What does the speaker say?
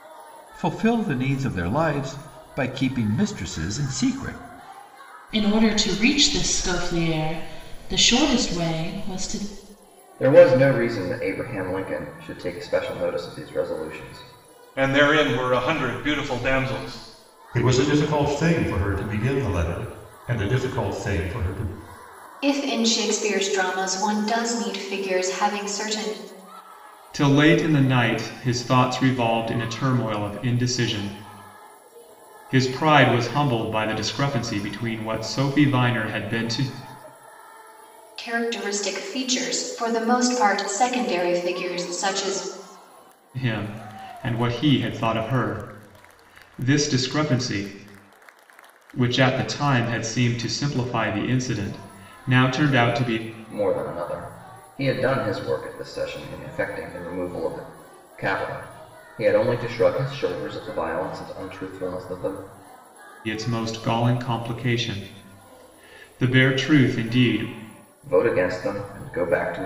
fulfill the needs of their lives by keeping mistresses in secret. In order to reach this Scaufflaire, the shortest way was to... There was no reason that Abraham Lincoln should take special notice of these resolutions. And therein were 100 beautiful damsels. It was a difficult thing for her to begin the letter, and a difficult thing for her to... If in Shakespeare's dramas one does meet figures having certain... Till late in the night his thoughts revolved in a turmoil of indecision. His pride was humbled by the discrepancy between what Sophie Viner had been to... Characteristic features, for the most part secondary figures such as... him, and what he had thought of her. This discrepancy, which at the time had seemed to simplify the incident, now turned out to be more than another. He had done his work at this session in effecting the removal of the capital. He had only to shrug his shoulders at the violence and untruthfulness of them. Its most galling complication. The bare truth, indeed. Vote against them and go back to